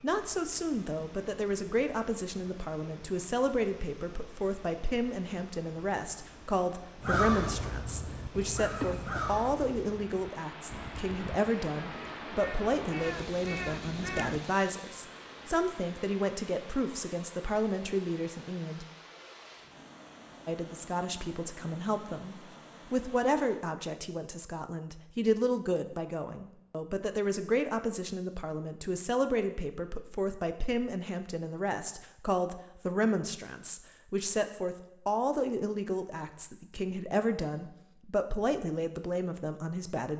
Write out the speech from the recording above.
Not so soon, though, but that there was a great opposition in the Parliament to a celebrated paper put forth by Pym and Hampden and the rest, called the Remonstrance, which set forth all the illegal acts the king had ever done, but politely laid the blame of them on his bad advisers. Some think that he went to get proofs against the parliamentary leaders in England, and invited the Scottish people to come and help them. With whatever object he went to Scotland, he did little good by going. But that there was a great opposition in the Parliament to a celebrated paper put forth by Pym and Hampden and the rest, called the Remonstrance, which set forth all the illegal acts that the king had ever done, but politely laid the blame of them on his bad